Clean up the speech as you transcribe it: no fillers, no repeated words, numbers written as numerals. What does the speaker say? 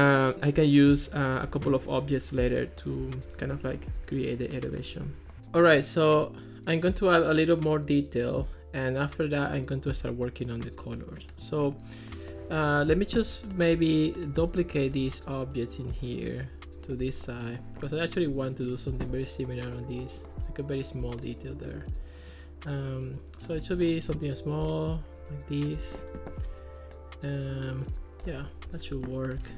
I can use a couple of objects later to kind of like create the elevation. All right, so I'm going to add a little more detail, and after that I'm going to start working on the colors. So let me just maybe duplicate these objects in here to this side, because I actually want to do something very similar on this, like a very small detail there. So it should be something small like this. Yeah, that should work.